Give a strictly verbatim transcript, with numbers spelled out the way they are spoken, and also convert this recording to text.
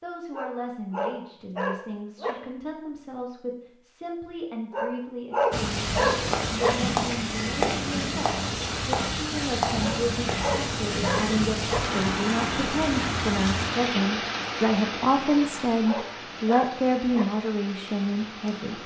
Those who are less engaged in these things should content themselves with simply and briefly explaining the do not pretend to pronounce judgment, as I have often said, let there be moderation in everything.